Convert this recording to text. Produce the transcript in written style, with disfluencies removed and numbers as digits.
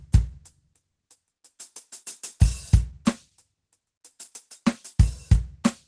(no speech)